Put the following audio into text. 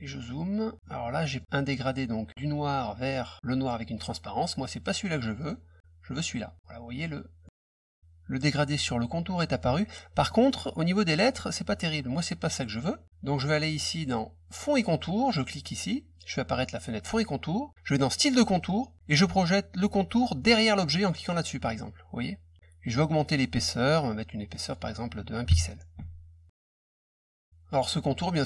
et je zoome. Alors là j'ai un dégradé donc du noir vers le noir avec une transparence. Moi c'est pas celui-là que je veux celui-là. Voilà, vous voyez le dégradé sur le contour est apparu. Par contre, au niveau des lettres, c'est pas terrible. Moi c'est pas ça que je veux. Donc je vais aller ici dans fond et contour, je clique ici, je fais apparaître la fenêtre fond et contour, je vais dans style de contour, et je projette le contour derrière l'objet en cliquant là-dessus par exemple. Vous voyez ? Et je vais augmenter l'épaisseur, on va mettre une épaisseur par exemple de 1 pixel. Alors ce contour, bien